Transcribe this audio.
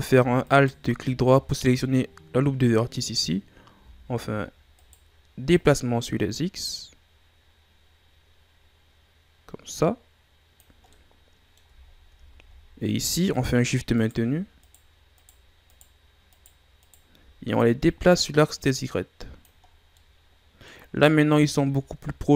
faire un Alt, clic droit pour sélectionner la loupe de vertice ici. On fait un déplacement sur les X. Comme ça. Et ici, on fait un Shift maintenu. Et on les déplace sur l'axe des Y. Là maintenant, ils sont beaucoup plus proches.